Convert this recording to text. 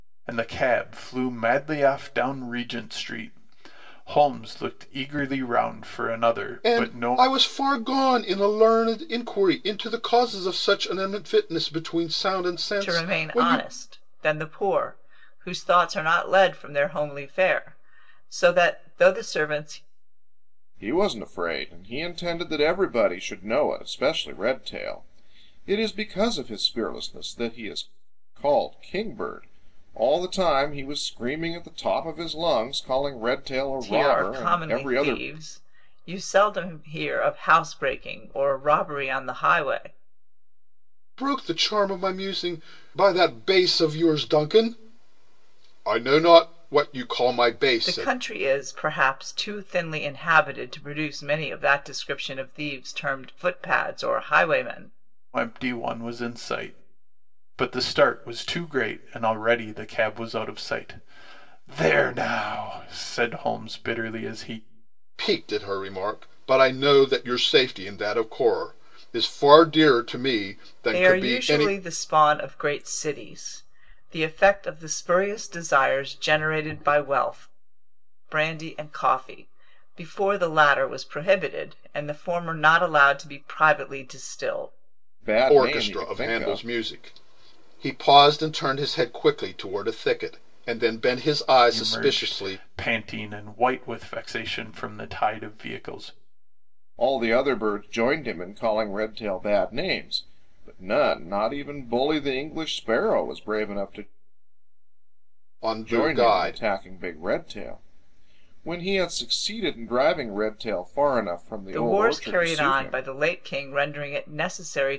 and the cab flew madly off down Regent Street. Holmes looked eagerly round for another, but no. I was far gone in a learned inquiry into the causes of such an unfitness between sound and sense. To remain honest than the poor, whose thoughts are not led from their homely fare, so that though the servants... He wasn't afraid, and he intended that everybody should know it, especially Redtail. It is because of his fearlessness that he is called Kingbird. All the time he was screaming at the top of his lungs, calling Redtail a robber and every other... thieves. You seldom hear of housebreaking or robbery on the highway. Broke the charm of my musing by that bass of yours, Duncan. I know not what you call my bass. The country is, perhaps, too thinly inhabited to produce many of that description of thieves termed footpads or highwaymen. Empty one was in sight. But the start was too great, and already the cab was out of sight. "There now," said Holmes bitterly as he... piqued at her remark, "but I know that your safety and that of Cora is far dearer to me than could be any... They are usually the spawn of great cities, the effect of the spurious desires generated by wealth, brandy and coffee, before the latter was prohibited, and the former not allowed to be privately distilled. Bad orchestra of Handel's music." He paused and turned his head quickly toward a thicket, and then bent his eyes suspiciously, panting and white with vexation from the tide of vehicles. All the other birds joined him in calling Redtail bad names, but none, not even Bully the English Sparrow, was brave enough to join him in attacking Big Redtail. When he had succeeded in driving Redtail far enough from the old orchard to suit him, the wars carried on by the late king rendering it necessary